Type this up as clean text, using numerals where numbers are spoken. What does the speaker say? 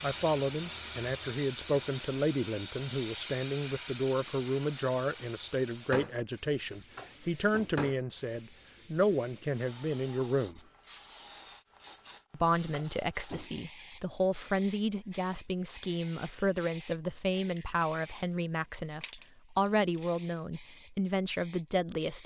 I followed him, and after he had spoken to Lady Linton, who was standing with the door of her room ajar in a state of great agitation, he turned to me and said, "No one can have been in your room." Bondman to ecstasy, the whole frenzied, gasping scheme of furtherance of the fame and power of Henry Maxineff, already world known, inventor of the deadliest